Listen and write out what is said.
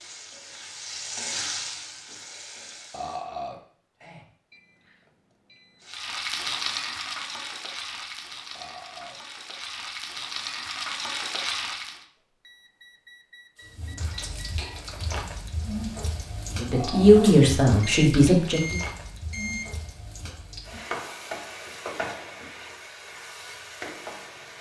That you yourself should be subjected.